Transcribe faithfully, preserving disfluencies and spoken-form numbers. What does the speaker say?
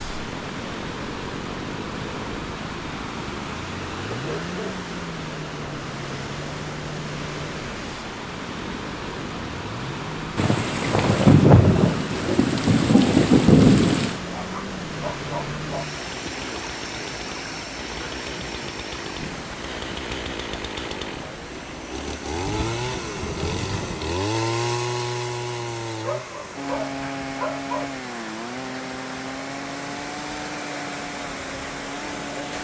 (no speech)